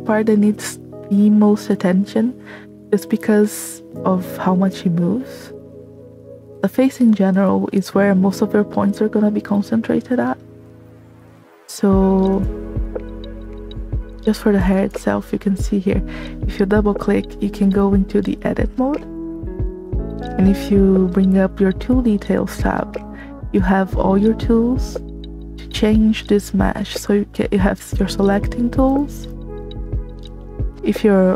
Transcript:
part that needs the most attention just because of how much he moves. The face in general is where most of your points are going to be concentrated at. So just for the hair itself, you can see here, if you double click, you can go into the edit mode. And if you bring up your tool details tab, you have all your tools to change this mesh. So you have your selecting tools. If you're